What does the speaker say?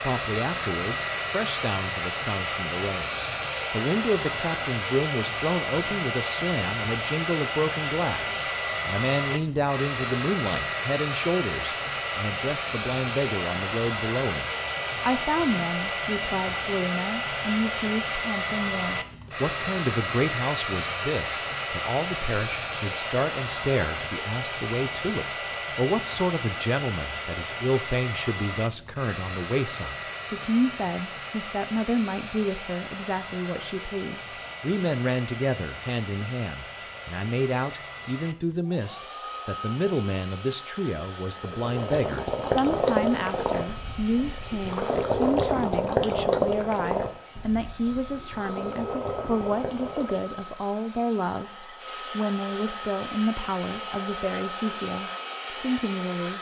Promptly afterwards, fresh sounds of astonishment arose. The window of the captain's room was thrown open with a slam and a jingle of broken glass, and a man leaned out into the moonlight, head and shoulders, and addressed the blind beggar on the road below him. "I found them," replied Florina, and refused to enter more. What kind of a great house was this, that all the parish should start and stare to be asked the way to it? Or what sort of a gentleman, that his ill fame should be thus current on the wayside? The king said her stepmother might do with her exactly what she pleased. 3 men ran together, hand in hand, and I made out, even through the mist, that the middle man of this trio was the blind beggar. Some time after, news came that King Charming would shortly arrive, and that he was as charming as his... For what was the good of all their love when they were still in the power of the fairy Soussio? Continually